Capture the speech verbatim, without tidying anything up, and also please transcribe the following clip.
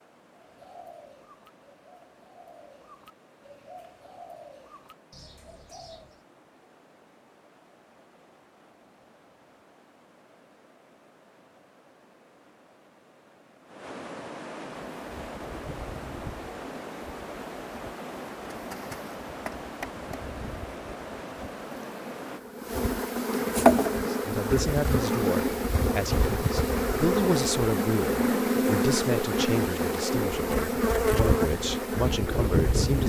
Facing out his door, as he passed, the building was a sort of ruin, where dismantled chambers were distinguishable, one of which, much encumbered, seemed to